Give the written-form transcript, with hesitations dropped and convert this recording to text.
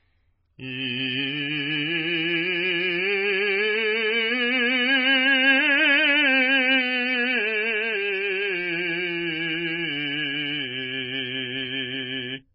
(no speech)